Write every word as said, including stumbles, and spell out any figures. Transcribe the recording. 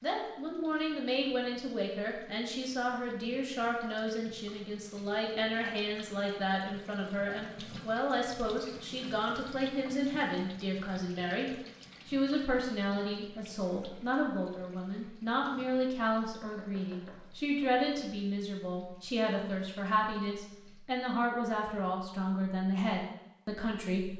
Then one morning the maid went in to wake her, and she saw her dear sharp nose and chin against the light, and her hands like that in front of her, and, well, I suppose she'd gone to play hymns in heaven, dear Cousin Mary. She was a personality, a soul, not a vulgar woman, not merely callous or greedy. She dreaded to be miserable. She had a thirst for happiness, and the heart was after all stronger than the head. The country